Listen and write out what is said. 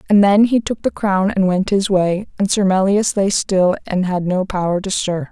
And then he took the crown and went his way, and Sir Melias lay still and had no power to stir.